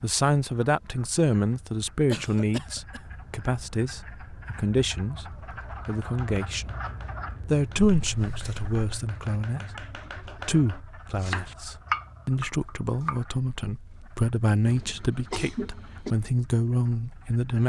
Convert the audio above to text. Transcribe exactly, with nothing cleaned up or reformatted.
The science of adapting sermons to the spiritual needs, capacities, and conditions of the congregation. There are two instruments that are worse than a clarinet. Two clarinets. Indestructible automaton, bred by nature to be kicked when things go wrong in the domestic